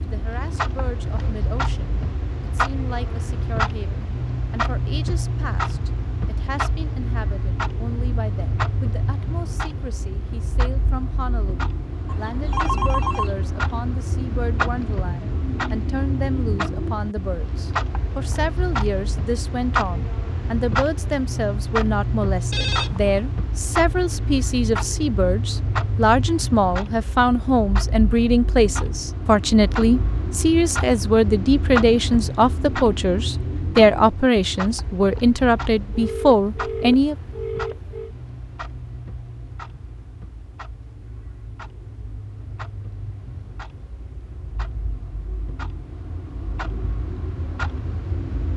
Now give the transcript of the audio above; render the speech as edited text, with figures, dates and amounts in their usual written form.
the harassed verge of mid-ocean, it seemed like a secure haven, and for ages past, it has been inhabited only by them. With the utmost secrecy, he sailed from Honolulu, landed his bird killers upon the seabird wonderland, and turned them loose upon the birds. For several years this went on, and the birds themselves were not molested. There, several species of seabirds, large and small, have found homes and breeding places. Fortunately, serious as were the depredations of the poachers, their operations were interrupted before any